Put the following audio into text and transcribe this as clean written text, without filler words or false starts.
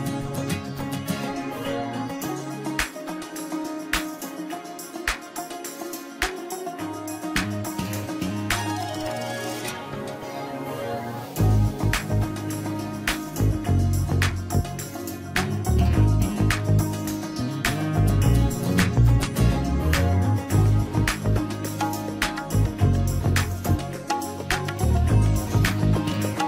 (no speech)